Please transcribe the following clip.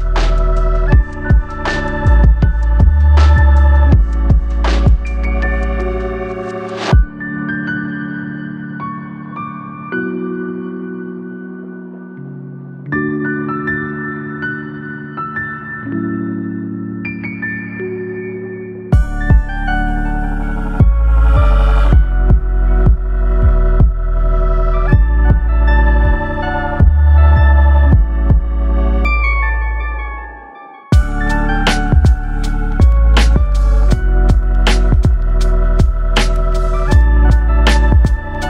(no speech)